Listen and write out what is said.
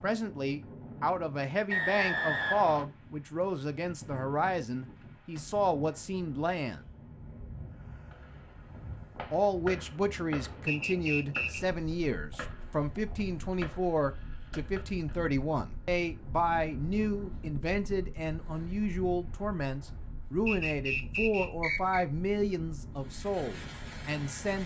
Presently, out of a heavy bank of fog which rose against the horizon, he saw what seemed land. All which butcheries continued 7 years, from 1524 to 1531. They, by new, invented, and unusual torments, ruinated 4 or 5 millions of souls, and sent